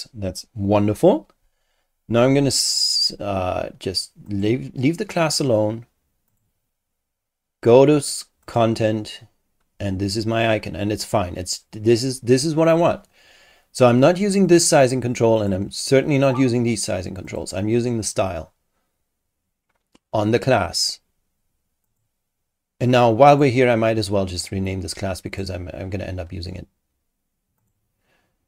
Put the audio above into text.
That's wonderful. Now I'm going to just leave the class alone. Go to content, and this is my icon, and it's fine. This is what I want. So I'm not using this sizing control, and I'm certainly not using these sizing controls. I'm using the style on the class. And now while we're here, I might as well just rename this class because I'm going to end up using it.